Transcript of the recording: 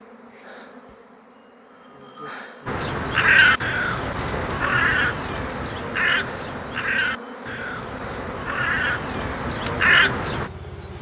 (no speech)